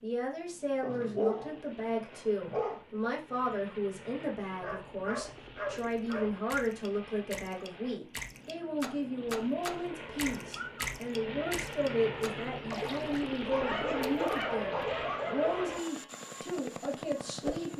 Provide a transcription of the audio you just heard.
The other sailors looked at the bag too. My father, who was in the bag, of course, tried even harder to look like a bag of wheat. They won't give you a moment's peace. And the worst of it is that you can't even go to bed with them. Rosie, too, I can't sleep